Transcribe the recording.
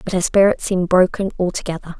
but her spirit seemed broken altogether.